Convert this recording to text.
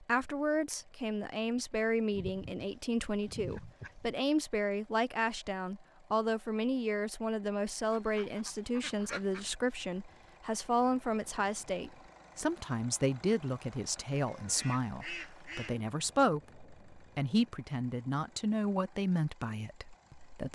Afterwards came the Amesbury meeting in 1822, but Amesbury, like Ashdown, although for many years one of the most celebrated institutions of the description, has fallen from its high estate. Sometimes they did look at his tail and smile, but they never spoke, and he pretended not to know what they meant by it. That